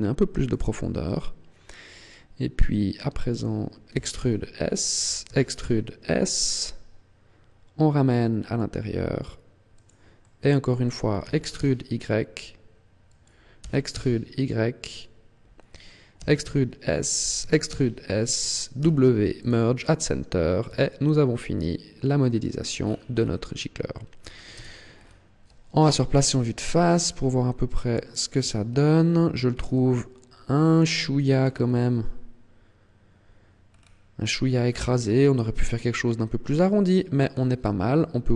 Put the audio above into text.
un peu plus de profondeur. Et puis à présent, extrude S, on ramène à l'intérieur. Et encore une fois, extrude Y, extrude S, W, merge at center, et nous avons fini la modélisation de notre gicleur. On va sur place en vue de face pour voir à peu près ce que ça donne. Je le trouve un chouïa quand même. Un chouïa écrasé, on aurait pu faire quelque chose d'un peu plus arrondi, mais on est pas mal. On peut